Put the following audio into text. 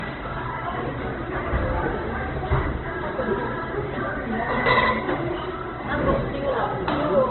(no speech)